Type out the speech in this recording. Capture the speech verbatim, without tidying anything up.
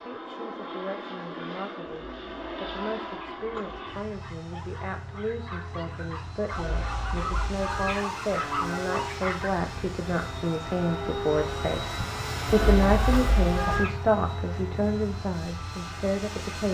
Complete choice of direction is remarkable, but the most experienced plainsman would be apt to lose himself in his footnotes, with the snow falling thick and the night so black he could not see his hands before his face. With the knife in his hand, he stopped as he turned inside and stared up at the table.